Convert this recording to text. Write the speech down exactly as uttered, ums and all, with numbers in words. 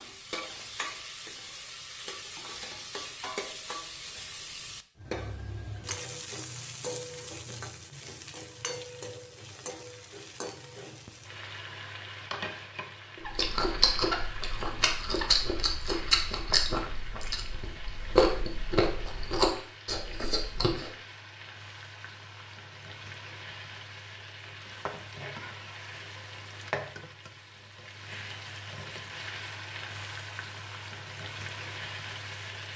(no speech)